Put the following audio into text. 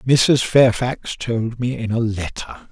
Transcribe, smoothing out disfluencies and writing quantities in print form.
Mrs. Fairfax told me in a letter.